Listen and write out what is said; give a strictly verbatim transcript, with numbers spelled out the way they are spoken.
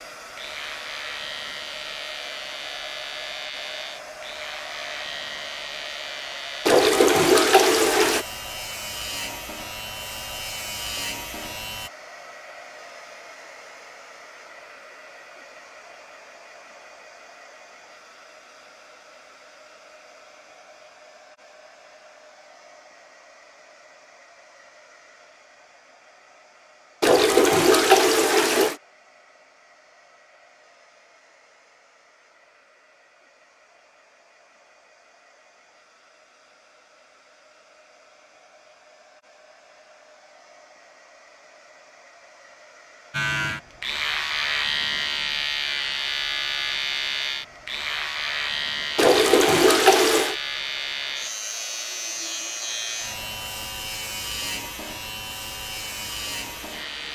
(no speech)